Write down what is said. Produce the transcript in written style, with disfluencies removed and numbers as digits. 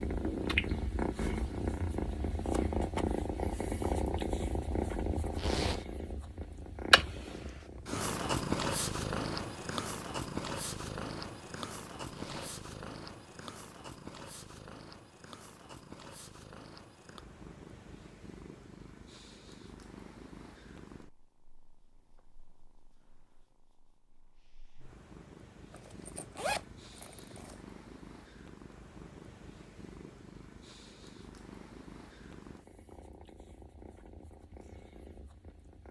(no speech)